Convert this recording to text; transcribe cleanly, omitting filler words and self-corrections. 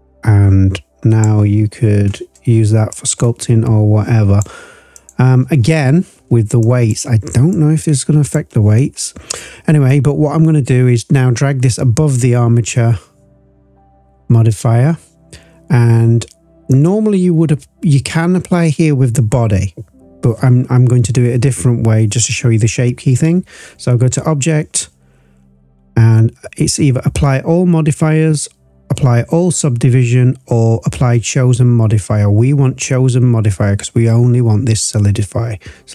and now you could use that for sculpting or whatever. Again, with the weights, I don't know if this is going to affect the weights. Anyway, but what I'm going to do is now drag this above the armature modifier, and normally you can apply here with the body, but I'm going to do it a different way just to show you the shape key thing. So I'll go to object, and it's either apply all modifiers, apply all subdivision, or apply chosen modifier. We want chosen modifier because we only want this solidify.